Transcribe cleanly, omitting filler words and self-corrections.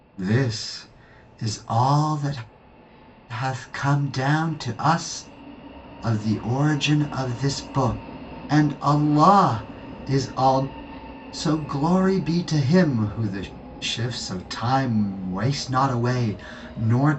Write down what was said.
This is all that hath come down to us of the origin of this book, and Allah is all. So glory be to Him who the shifts of time waste not away, nor